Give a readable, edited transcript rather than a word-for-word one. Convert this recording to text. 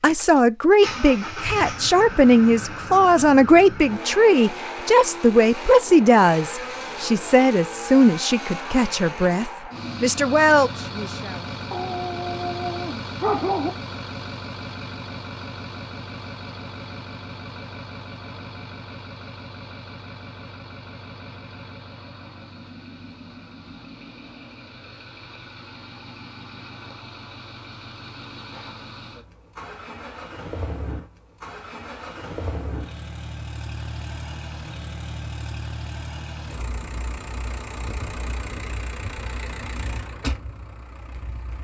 I saw a great big cat sharpening his claws on a great big tree, just the way Pussy does," she said as soon as she could catch her breath. "Mr. Welch!" he shouted.